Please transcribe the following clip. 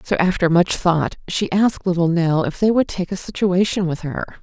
So after much thought, she asked little Nell if they would take a situation with her.